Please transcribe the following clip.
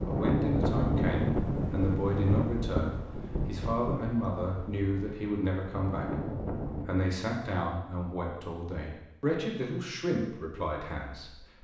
But when dinner time came, and the boy did not return, his father and mother knew that he would never come back, and they sat down and wept all day. "Wretched little shrimp!" replied Hans.